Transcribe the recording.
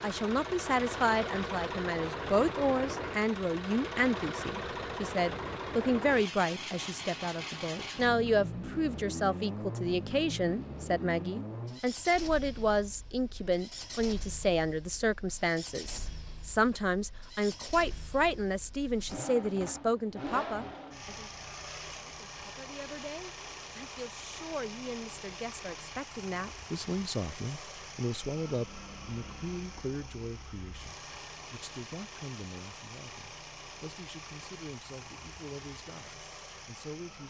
I shall not be satisfied until I can manage both oars and row you and Lucy," she said, looking very bright as she stepped out of the boat. "Now you have proved yourself equal to the occasion," said Maggie, and said what it was incumbent on you to say under the circumstances. "Sometimes I'm quite frightened that Stephen should say that he has spoken to Papa. The other day, I feel sure he and Mr. Guest are expecting that." Whistling softly, and was swallowed up in the clean, clear joy of creation, which does not come to man from walking, lest he should consider himself the equal of his God, and so refuse